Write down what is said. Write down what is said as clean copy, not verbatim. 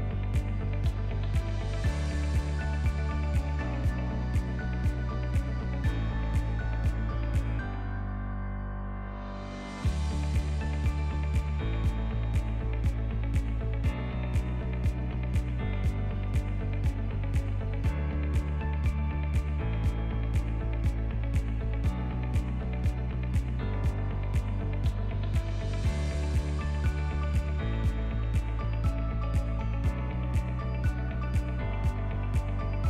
(no speech)